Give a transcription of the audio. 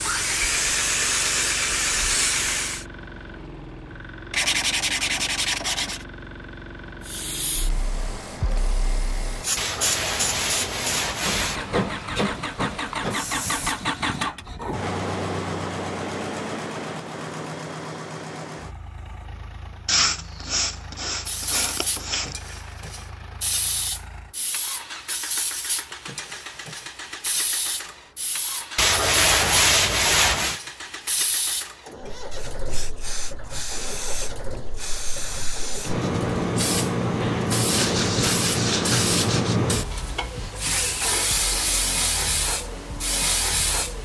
(no speech)